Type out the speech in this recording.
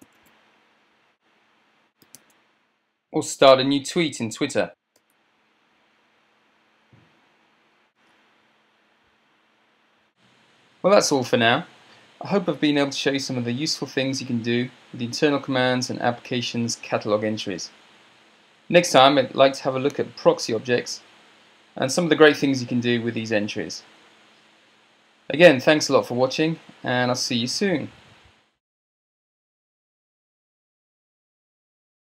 Or start a new tweet in Twitter. Well, that's all for now. I hope I've been able to show you some of the useful things you can do with the internal commands and applications catalog entries. Next time I'd like to have a look at proxy objects and some of the great things you can do with these entries. Again, thanks a lot for watching, and I'll see you soon.